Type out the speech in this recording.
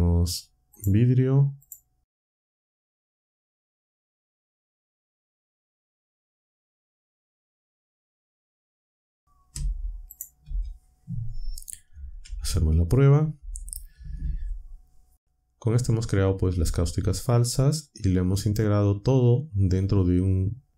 vidrio. Hacemos la prueba. Con esto hemos creado pues las cáusticas falsas y lo hemos integrado todo dentro de un